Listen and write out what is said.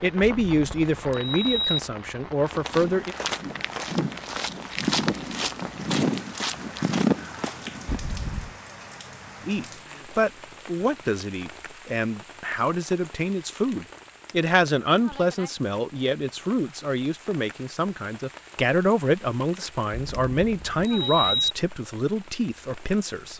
It may be used either for immediate consumption or for further Eat. But what does it eat? And how does it obtain its food? It has an unpleasant smell, yet its roots are used for making some kinds of... Scattered over it, among the spines, are many tiny rods tipped with little teeth or pincers.